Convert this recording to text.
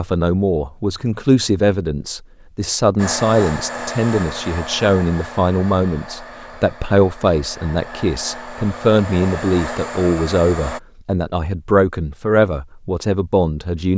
suffer no more was conclusive evidence. This sudden silence, the tenderness she had shown in the final moments, that pale face and that kiss, confirmed me in the belief that all was over, and that I had broken forever whatever bond had united